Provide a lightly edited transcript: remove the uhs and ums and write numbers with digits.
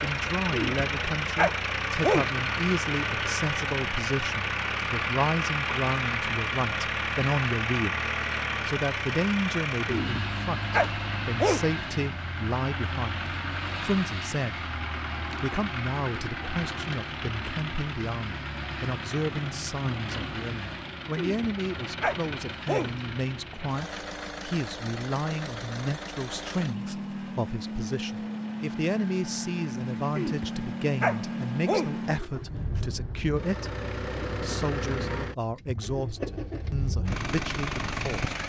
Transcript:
and dry level country take up an easily accessible position with rising ground to your right and on your rear, so that the danger may be in front and safety lie behind, Frunze said. We come now to the question of encamping the army and observing signs of the enemy. When the enemy is close at hand and remains quiet, he is relying on the natural strength of his position. If the enemy sees an advantage to be gained and makes no effort to secure it, soldiers are exhausted and are habitually enforced